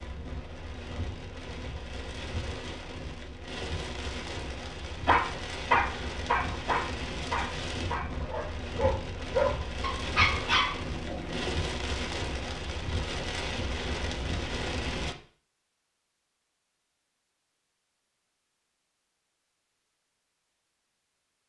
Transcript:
(no speech)